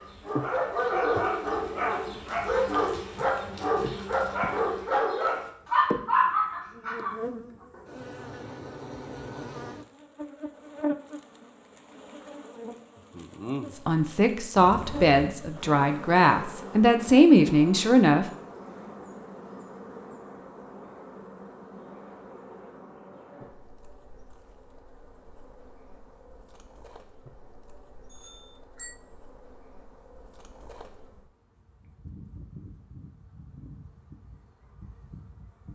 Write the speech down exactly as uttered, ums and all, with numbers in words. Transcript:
On thick, soft beds of dried grass. And that same evening, sure enough,